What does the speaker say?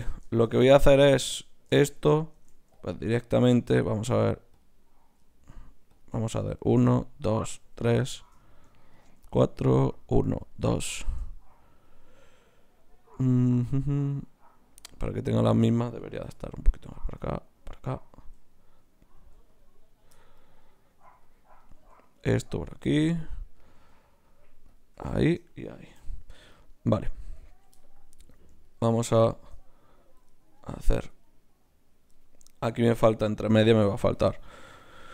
lo que voy a hacer es esto, pues directamente, vamos a ver. Vamos a ver, 1, 2, 3, 4, 1, 2. Para que tenga las mismas, debería de estar un poquito más para acá, para acá. Esto por aquí. Ahí y ahí. Vale. Vamos a hacer. Aquí me falta entre media, me va a faltar